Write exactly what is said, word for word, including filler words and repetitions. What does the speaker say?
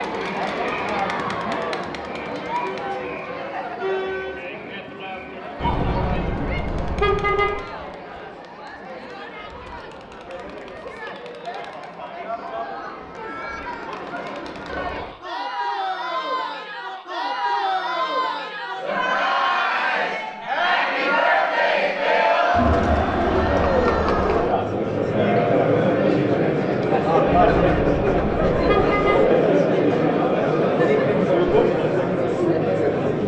(no speech)